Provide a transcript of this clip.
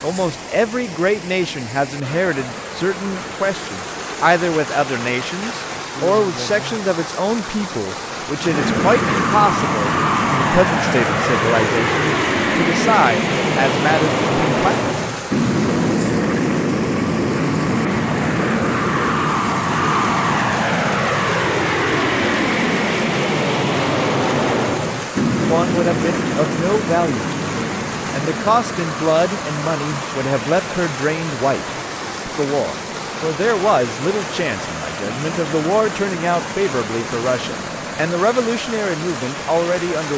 Almost every great nation has inherited certain questions, either with other nations or with sections of its own people, which it is quite impossible, in the present state of civilization, to decide as matters between classes. One would have been of no value to her, and the cost in blood and money would have left her drained white. The war. For there was little chance, in my judgment, of the war turning out favorably for Russia, and the revolutionary movement already under